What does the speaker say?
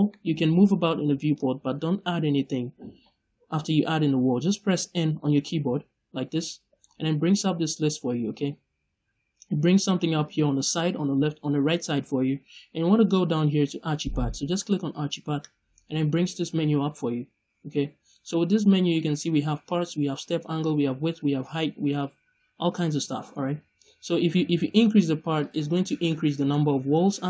you can move about in the viewport, but don't add anything after you add in the wall. Just press N on your keyboard like this, and then brings up this list for you, okay? It brings something up here on the side, on the left, on the right side for you. And you want to go down here to Archipad. So just click on Archipad, and then brings this menu up for you, okay? So with this menu, you can see we have parts, we have step angle, we have width, we have height, we have all kinds of stuff, all right? So if you increase the part, it's going to increase the number of walls